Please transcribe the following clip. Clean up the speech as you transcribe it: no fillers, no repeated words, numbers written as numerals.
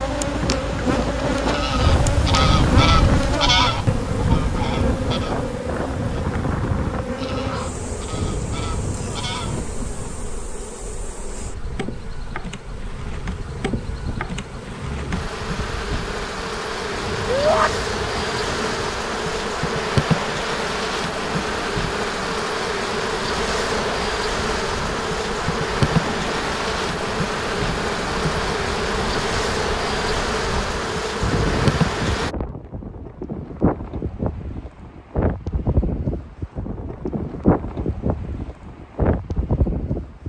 (no speech)